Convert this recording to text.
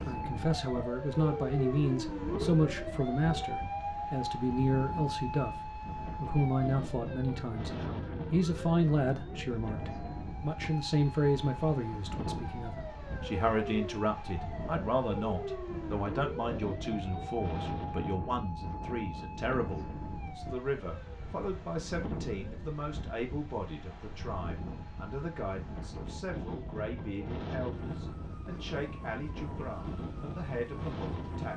I confess, however, it was not by any means so much for the master as to be near Elsie Duff, with whom I now fought many times. "He's a fine lad," she remarked, much in the same phrase my father used when speaking of him. She hurriedly interrupted. "I'd rather not, though I don't mind your 2s and 4s, but your 1s and 3s are terrible." To the river, followed by 17 of the most able-bodied of the tribe, under the guidance of several grey-bearded elders, and Sheikh Ali Jubran at the head of the whole